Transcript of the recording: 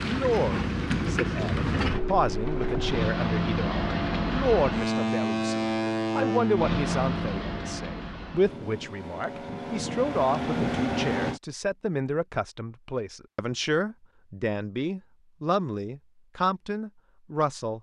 Lord, said Adam, pausing with a chair under either arm. Lord, Mr. Bellows, I wonder what Miss Anthony would say. With which remark, he strode off with the 2 chairs to set them in their accustomed places. Devonshire, Danby, Lumley, Compton, Russell,